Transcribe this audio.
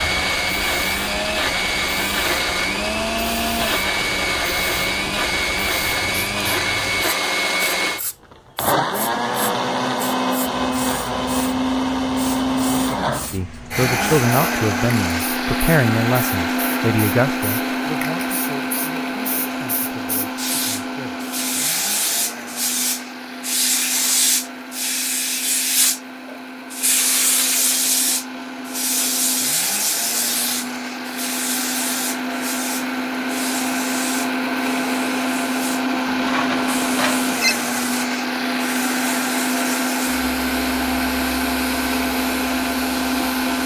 Though the children ought to have been there, preparing their lessons. Lady Augusta was wont to